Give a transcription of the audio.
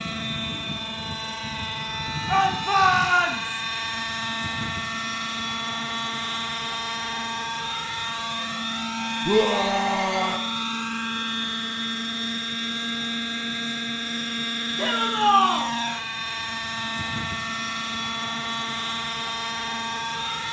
Advance! Kill them all!